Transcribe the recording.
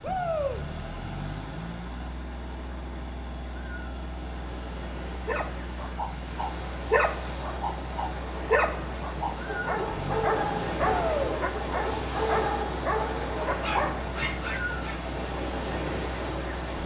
(no speech)